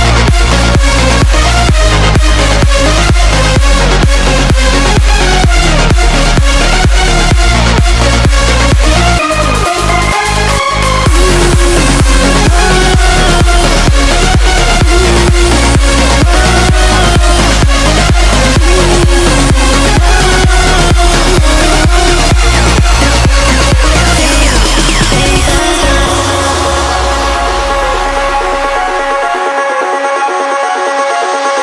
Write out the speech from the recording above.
(no speech)